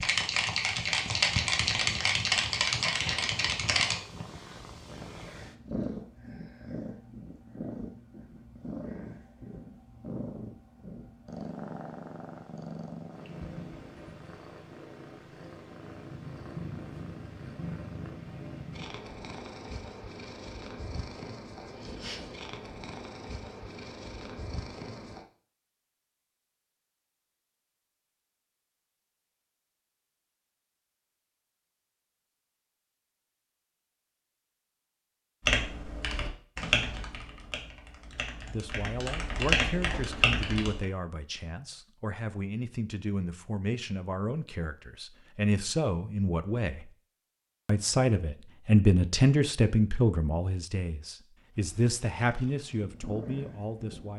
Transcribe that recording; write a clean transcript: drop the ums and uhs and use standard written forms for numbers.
This while do our characters come to be what they are by chance, or have we anything to do in the formation of our own characters, and if so, in what way? Right side of it, and been a tender-stepping pilgrim all his days. Is this the happiness you have told me all this while?